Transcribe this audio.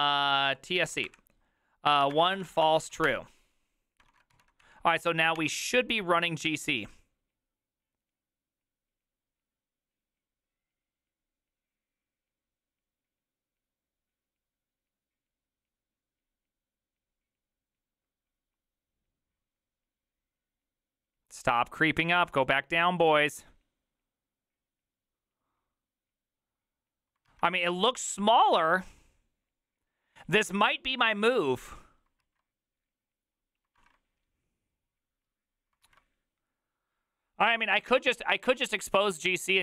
TSC. 1 false true. All right, so now we should be running GC. Stop creeping up. Go back down, boys. I mean, it looks smaller. This might be my move. I mean, I could just expose GC